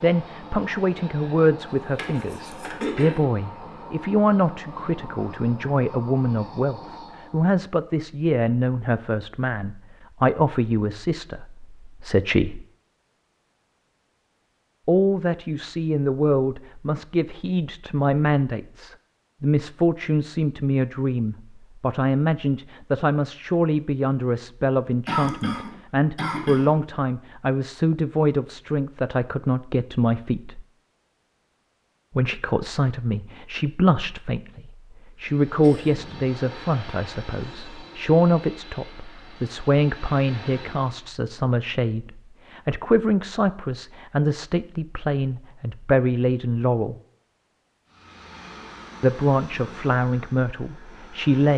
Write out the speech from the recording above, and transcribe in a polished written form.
Then, punctuating her words with her fingers, "Dear boy, if you are not too critical to enjoy a woman of wealth, who has but this year known her first man, I offer you a sister," said she. "All that you see in the world must give heed to my mandates. The misfortune seemed to me a dream, but I imagined that I must surely be under a spell of enchantment, and for a long time I was so devoid of strength that I could not get to my feet." When she caught sight of me, she blushed faintly. She recalled yesterday's affront, I suppose. Shorn of its top, the swaying pine here casts a summer shade, and quivering cypress and the stately plane and berry-laden laurel, the branch of flowering myrtle, she lay